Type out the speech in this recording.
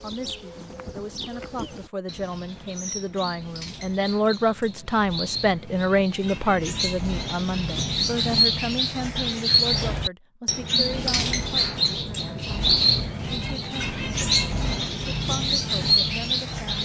On this evening, it was 10 o'clock before the gentlemen came into the drawing-room, and then Lord Rufford's time was spent in arranging the party for the meet on Monday, so that her coming campaign with Lord Rufford must be carried on in quietness. When she had come to the took fondly hope that none of the family